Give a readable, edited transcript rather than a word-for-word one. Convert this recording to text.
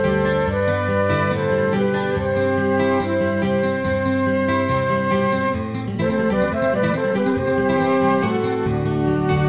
(no speech)